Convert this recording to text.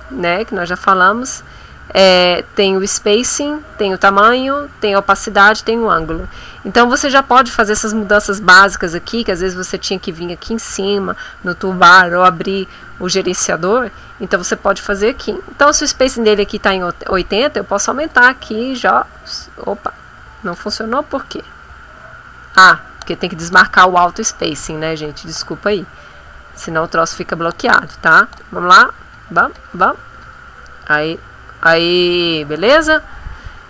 né, que nós já falamos. Tem o spacing, tem o tamanho, tem a opacidade, tem o ângulo. Então você já pode fazer essas mudanças básicas aqui, que às vezes você tinha que vir aqui em cima no toolbar ou abrir o gerenciador. Então você pode fazer aqui. Então se o spacing dele aqui está em 80, eu posso aumentar aqui já. Opa, não funcionou por quê? Porque tem que desmarcar o auto spacing, né, gente? Desculpa aí. Senão o troço fica bloqueado, tá? Vamos lá. Vamos. Aí, beleza?